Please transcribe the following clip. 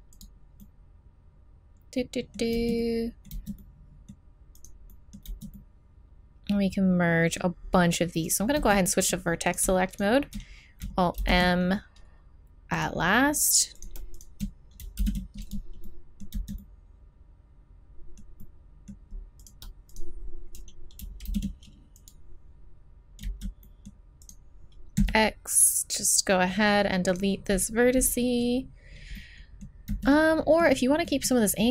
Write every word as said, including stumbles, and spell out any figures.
Do, do, do. We can merge a bunch of these. So I'm going to go ahead and switch to vertex select mode. Alt M at last. X, just go ahead and delete this vertice. Um, or if you want to keep some of this